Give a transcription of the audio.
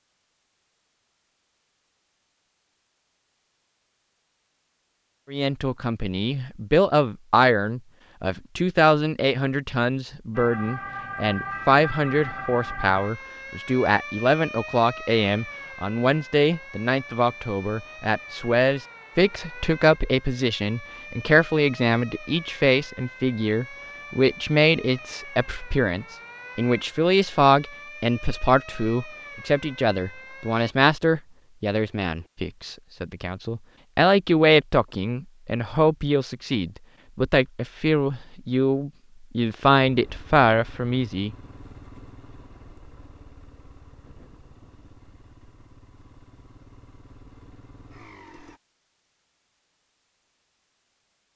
Oriental Company, built of iron of 2,800 tons burden and 500 horsepower, was due at 11 o'clock a.m. on Wednesday, the 9th of October, at Suez. Fix took up a position and carefully examined each face and figure which made its appearance, in which Phileas Fogg and Passepartout accept each other. The one is master, the other is man. Fix, said the council. I like your way of talking, and hope you'll succeed, but I fear you'll find it far from easy.